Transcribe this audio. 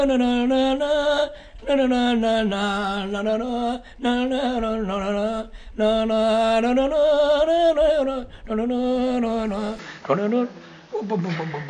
(no speech)